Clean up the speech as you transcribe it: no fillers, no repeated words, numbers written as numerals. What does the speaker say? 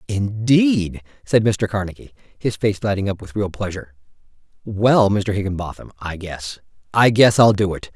"Indeed," said Mr. Carnegie, his face lighting up with real pleasure. "Well, Mr. Higginbotham, I guess I'll do it.